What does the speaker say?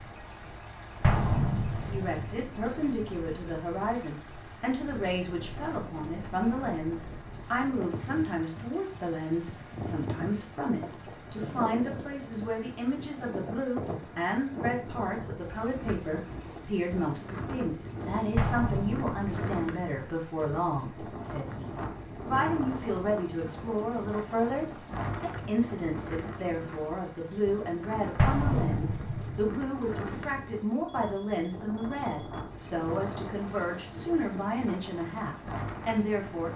Erected perpendicular to the horizon and to the rays which fell upon it from the lens, I moved sometimes towards the lens, sometimes from it, to find the places where the images of the blue and red parts of the colored paper appeared most distinct. "That is something you will understand better before long," said he, "providing you feel ready to explore a little further. Take incidences, therefore, of the blue and red upon the lens. The blue was refracted more by the lens than the red, so as to converge sooner by 1.5 inches, and therefore